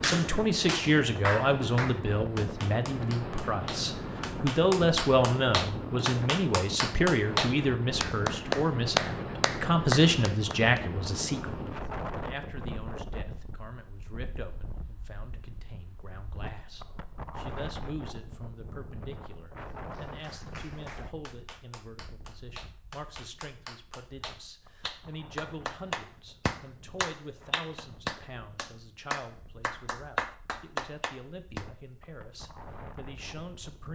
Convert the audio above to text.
Some 26 years ago, I was on the bill with Mattie Lee Price, who, though less well known, was in many ways superior to either Miss Hurst or Miss Abbott. The composition of this jacket was a secret, and after the owner's death, the garment was ripped open and found to contain ground glass. She thus moves it from the perpendicular and asks the two men to hold it in a vertical position. Marx's strength was prodigious, and he juggled hundreds and toyed with thousands of pounds as a child plays with a rabbit. It was at the Olympia in Paris that he shone supreme.